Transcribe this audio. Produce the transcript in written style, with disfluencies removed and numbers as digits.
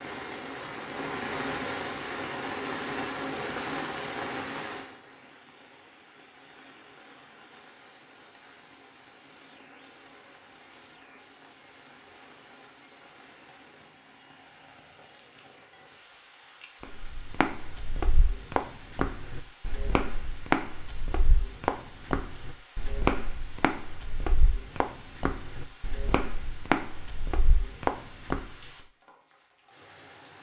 (no speech)